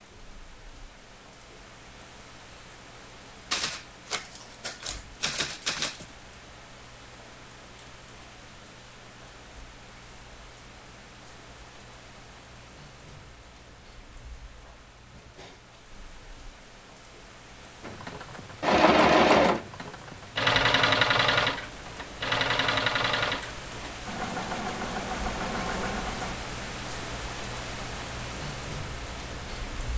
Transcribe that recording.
(no speech)